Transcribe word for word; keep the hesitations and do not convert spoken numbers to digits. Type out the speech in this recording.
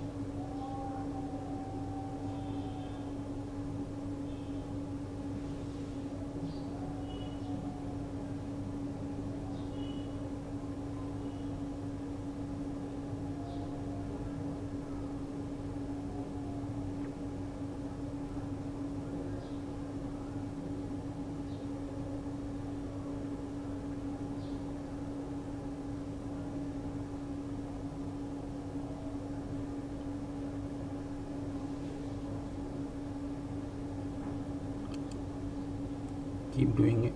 Keep doing it.